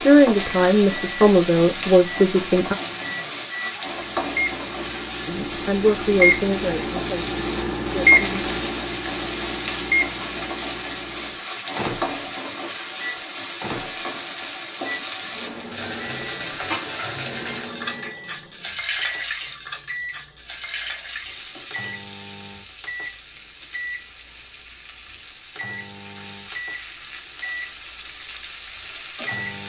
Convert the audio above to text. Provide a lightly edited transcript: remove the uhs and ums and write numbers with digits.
During the time Mr. Somerville was visiting and were creating a great sensation.